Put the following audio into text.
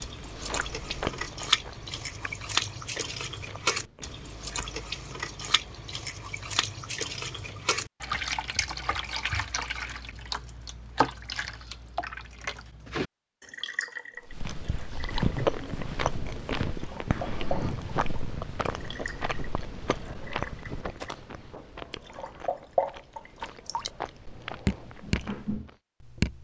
(no speech)